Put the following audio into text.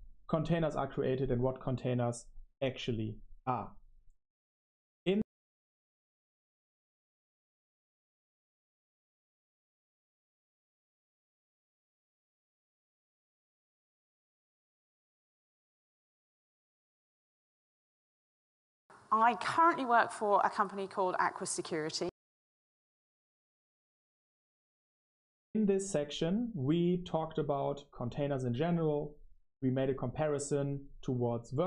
containers are created and what containers actually are. I currently work for a company called Aqua Security. In this section, we talked about containers in general. We made a comparison towards